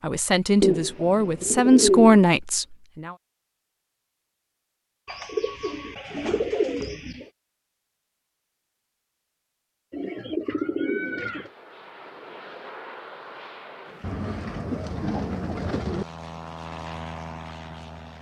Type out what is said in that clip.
I was sent into this war with 70 knights, and now...